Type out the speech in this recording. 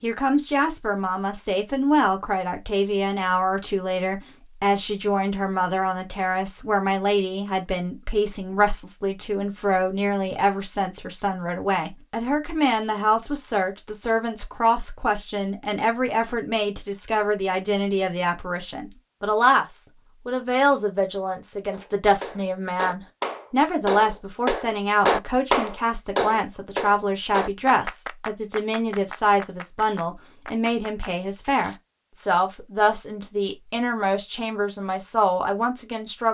"Here comes Jasper, mamma, safe and well," cried Octavia an hour or two later, as she joined her mother on the terrace, where my lady had been pacing restlessly to and fro nearly ever since her son rode away. At her command the house was searched, the servants cross-questioned, and every effort made to discover the identity of the apparition. But alas! what avails the vigilance against the destiny of man? Nevertheless, before setting out, the coachman cast a glance at the traveller's shabby dress, at the diminutive size of his bundle, and made him pay his fare. Thus into the innermost chambers of my soul I once again struggled.